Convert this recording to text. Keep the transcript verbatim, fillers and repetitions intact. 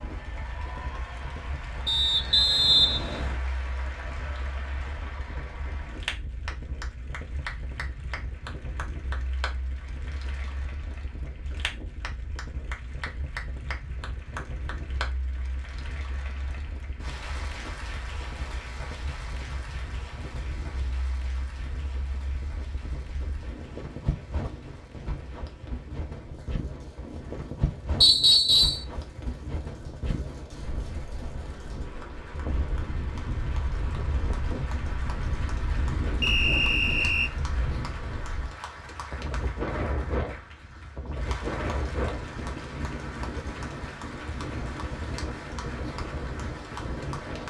(no speech)